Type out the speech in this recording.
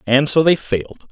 And so they failed.